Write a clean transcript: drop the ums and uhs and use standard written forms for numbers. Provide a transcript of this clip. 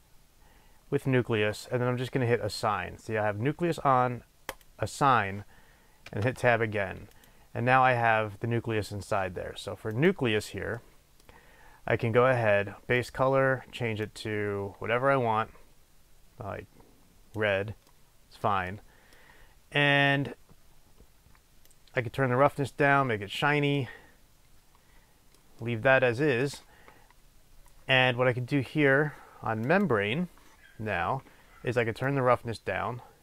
with nucleus, and then I'm just going to hit assign. See, I have nucleus on, assign, and hit tab again. And now I have the nucleus inside there. So for nucleus here, I can go ahead, base color, change it to whatever I want, like red, it's fine. And I can turn the roughness down, make it shiny, leave that as is. And what I can do here on membrane now is I can turn the roughness down